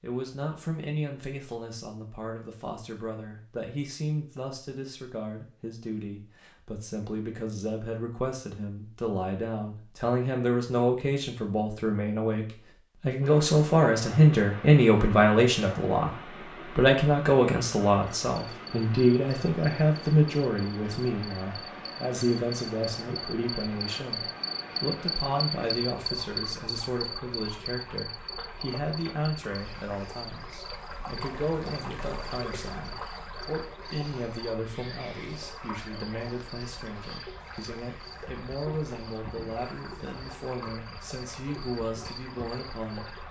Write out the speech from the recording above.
It was not from any unfaithfulness on the part of the foster brother that he seemed thus to disregard his duty, but simply because Zeb had requested him to lie down, telling him there was no occasion for both to remain awake. "I can go so far as to hinder any open violation of the law; but I cannot go against the law itself. Indeed, I think I have the majority with me now, as the events of last night pretty plainly show." Looked upon by the officers as a sort of privileged character, he had the entree at all times, and could go in without countersign, or any of the other formalities usually demanded from a stranger. Using it more resembled the latter than the former: since he who was to be borne upon it